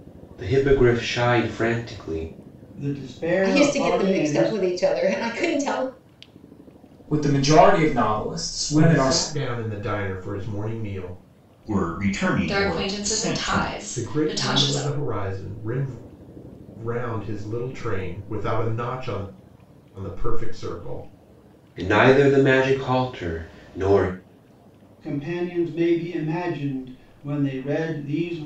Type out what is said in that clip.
The hippogriff shied frantically. The despair I used to get them mixed up with each other, and I couldn't tell. With the majority of novelists, women are sat down in the diner for his morning meal. We're returning to our acquaintances and ties. The great diamond of the horizon rimmed round his little train without a notch on the perfect circle. And neither the magic halter nor companions may be imagined when they read these